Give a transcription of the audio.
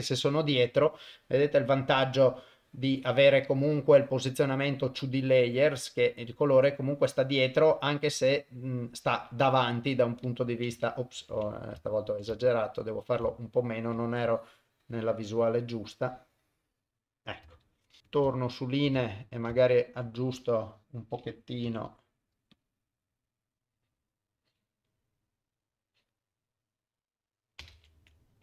se sono dietro. Vedete il vantaggio di avere comunque il posizionamento 2D layers, che il colore comunque sta dietro anche se sta davanti da un punto di vista. Ops, stavolta ho esagerato, devo farlo un po' meno, non ero nella visuale giusta. Ecco, torno su linee e magari aggiusto un pochettino